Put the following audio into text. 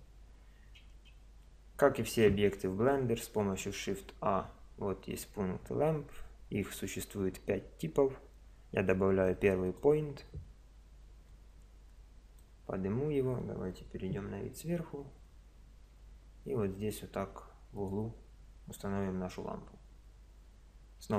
Как и все объекты в Blender, с помощью Shift-A, вот есть пункт Lamp, их существует 5 типов. Я добавляю первый point, подниму его, давайте перейдем на вид сверху. И вот здесь вот так в углу установим нашу лампу.